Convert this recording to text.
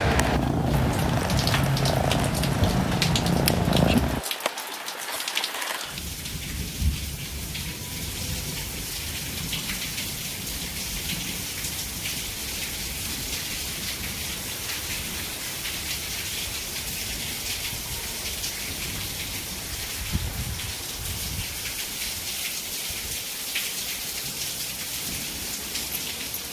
(no speech)